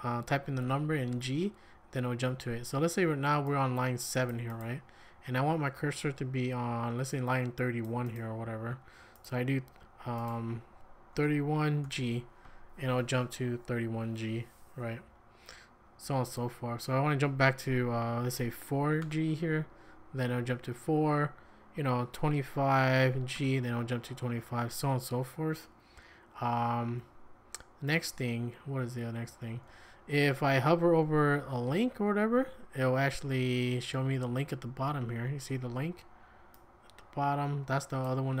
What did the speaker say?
type in the number in G, then it'll jump to it. So let's say we're on line 7 here, right? And I want my cursor to be on, let's say, line 31 here or whatever. So I do 31G, and it'll jump to 31G, right? So on and so forth. So I want to jump back to let's say 4G here, then I'll jump to 4, 25G, then I'll jump to 25, so on and so forth. Next thing, what is the next thing? If I hover over a link or whatever, it'll actually show me the link at the bottom here. You see the link at the bottom? That's the other one